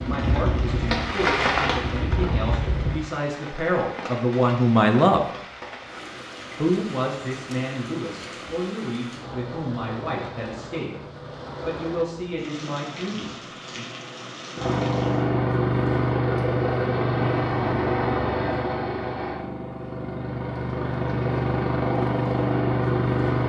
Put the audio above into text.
My heart is to be filled with anything else besides the peril of the one whom I love. Who was this man Louis, or Louis, with whom my wife had escaped? But you will see it is my duty.